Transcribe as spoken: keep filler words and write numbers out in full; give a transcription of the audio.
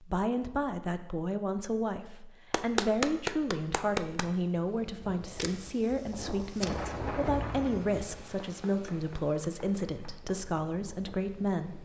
By and by that boy wants a wife, and very truly and heartily will he know where to find a sincere and sweet mate, without any risk such as Milton deplores as incident to scholars and great men.